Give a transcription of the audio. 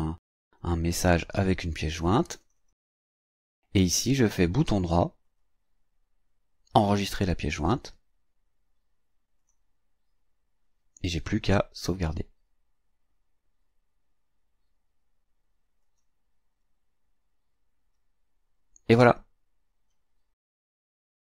un message avec une pièce jointe. Et ici, je fais bouton droit, enregistrer la pièce jointe. Et j'ai plus qu'à sauvegarder. Et voilà.